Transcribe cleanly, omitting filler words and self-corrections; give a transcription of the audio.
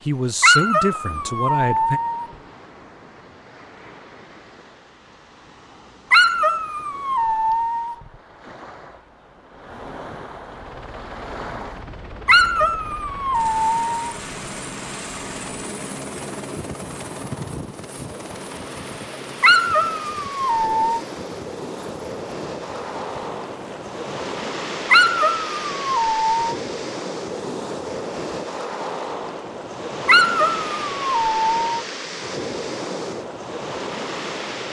He was so different to what I had found.